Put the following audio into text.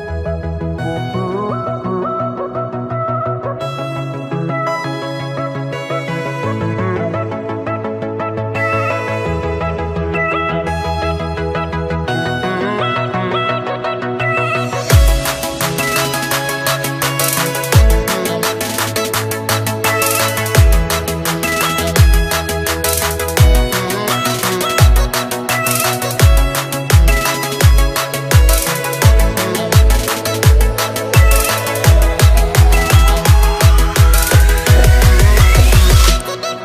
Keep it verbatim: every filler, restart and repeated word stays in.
(no speech)